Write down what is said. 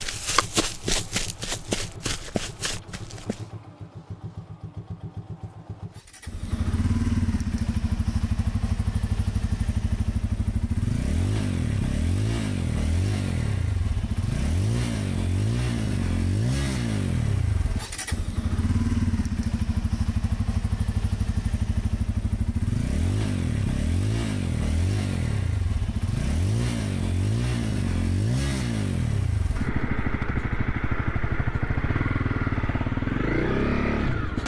(no speech)